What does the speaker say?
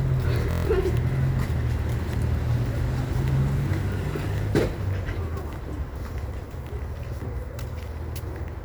(no speech)